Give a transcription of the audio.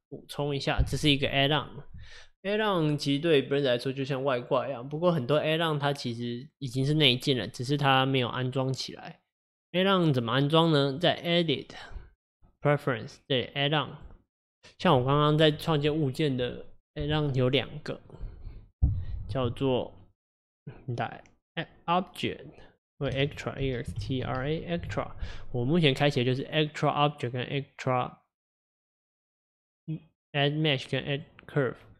补充一下，这是一个 add-on。add-on 其实对 Blender 来说就像外挂一样，不过很多 add-on 它其实已经是内建了，只是它没有安装起来。add-on 怎么安装呢？在 Edit Preference 这里 add-on， 像我刚刚在创建物件的 add-on 有2个，叫做打 Object 或 Extra EXTRA Extra， 我目前开启的就是 Extra Object 跟 Extra Add Mesh 跟 Add Curve。